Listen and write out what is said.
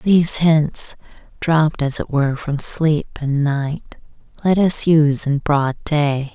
These hints, dropped as it were from sleep and night, let us use in broad day.